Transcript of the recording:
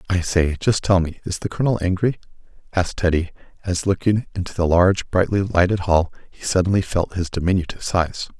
"I say, just tell me, is the Colonel angry?" asked Teddy, as looking into the large, brightly lighted hall, he suddenly felt his diminutive size.